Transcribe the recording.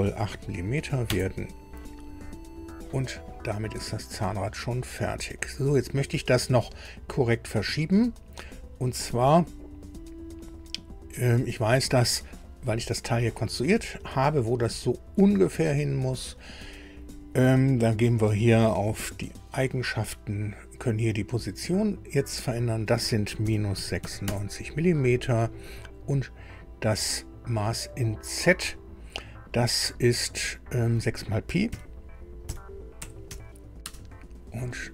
soll 8 mm werden. Und damit ist das Zahnrad schon fertig. So, jetzt möchte ich das noch korrekt verschieben. Und zwar, ich weiß das, weil ich das Teil hier konstruiert habe, wo das so ungefähr hin muss. Dann gehen wir hier auf die Eigenschaften, können hier die Position jetzt verändern. Das sind minus 96 mm und das Maß in Z, das ist 6 mal Pi. Und